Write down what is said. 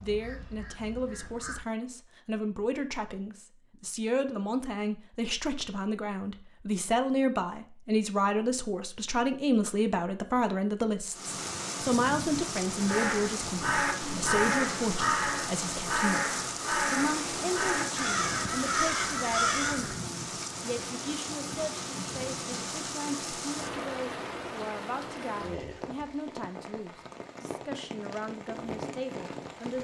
There, in a tangle of his horse's harness and of embroidered trappings, the Sieur de la Montagne lay stretched upon the ground, with his saddle nearby, and his riderless horse was trotting aimlessly about at the farther end of the lists. So Myles went to France in Lord George's company, a soldier of fortune, as his captain was. The monks entered the chamber, and the coach divided in one hand. The executioner searched his face with quick glance to those who are about to die and have no time to lose. Discussion around the governor's table under